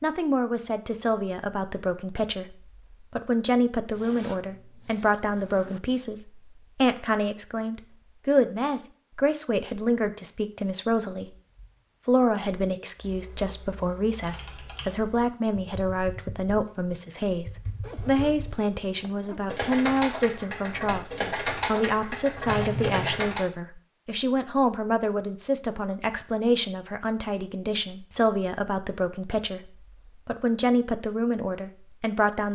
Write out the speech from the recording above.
Nothing more was said to Sylvia about the broken pitcher, but when Jenny put the room in order and brought down the broken pieces, Aunt Connie exclaimed, "Good math!" Braithwaite had lingered to speak to Miss Rosalie. Flora had been excused just before recess, as her black mammy had arrived with a note from Mrs. Hayes. The Hayes plantation was about 10 miles distant from Charleston, on the opposite side of the Ashley River. If she went home, her mother would insist upon an explanation of her untidy condition, Sylvia about the broken pitcher. But when Jenny put the room in order and brought down